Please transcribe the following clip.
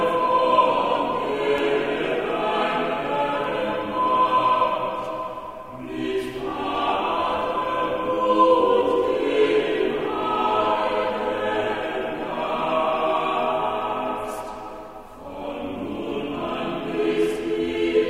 (no speech)